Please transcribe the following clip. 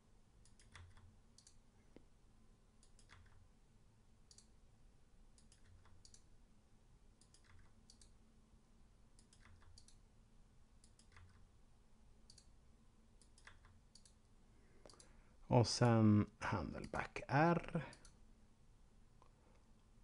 Och sen handleback R.